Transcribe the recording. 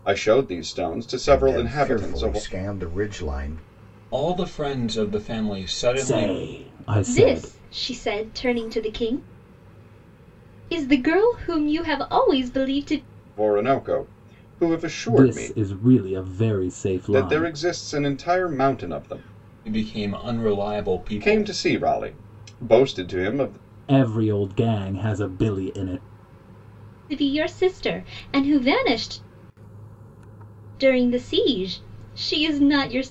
I showed these stones to several inhabitants of... scanned the ridgeline. All the friends of the family suddenly... This, she said, turning to the king, is the girl whom you have always believed to... Orinoco, who have assured me... This is really a very safe line. ...that there exists an entire mountain of them. They became unreliable people. Came to see Raleigh, boasted to him of... Every old gang has a Billy in it. ...to be your sister, and who vanished during the siege. She is not your